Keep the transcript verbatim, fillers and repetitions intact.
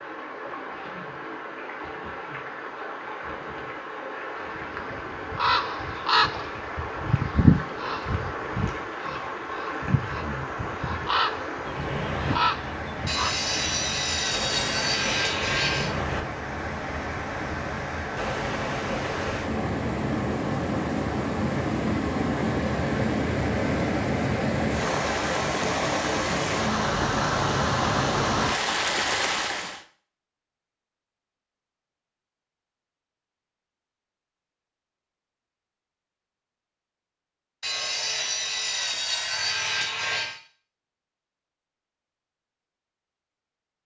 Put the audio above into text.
(no speech)